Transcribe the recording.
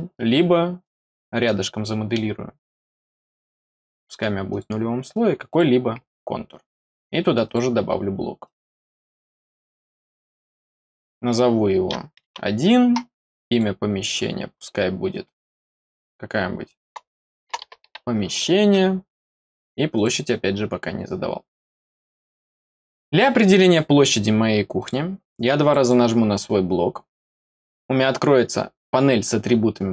либо рядышком замоделирую, пускай у меня будет в нулевом слое, какой-либо контур. И туда тоже добавлю блок. Назову его 1, имя помещения пускай будет какая-нибудь помещение, и площадь опять же пока не задавал. Для определения площади моей кухни я 2 раза нажму на свой блок. У меня откроется панель с атрибутами